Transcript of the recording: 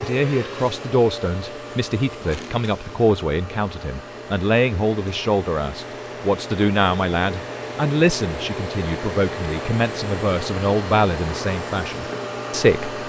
Ere he had crossed the door-stones, Mr. Heathcliff, coming up the causeway, encountered him, and laying hold of his shoulder, asked, "What's to do now, my lad?" "And listen," she continued provokingly, commencing a verse of an old ballad in the same fashion. Sick,